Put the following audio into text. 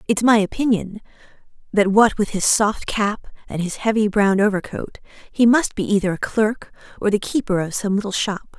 It's my opinion that what with his soft cap and his heavy brown overcoat, he must be either a clerk or the keeper of some little shop.